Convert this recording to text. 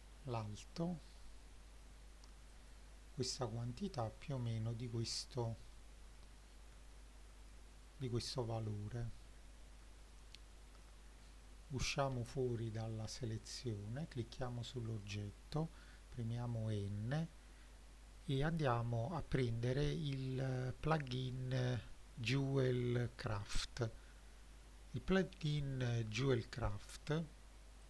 l'alto, questa quantità più o meno di questo valore. Usciamo fuori dalla selezione, clicchiamo sull'oggetto, premiamo N e andiamo a prendere il plugin Jewel Craft. Il plugin Jewel Craft